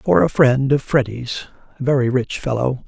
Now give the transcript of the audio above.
or a friend of Freddie's, a very rich fellow,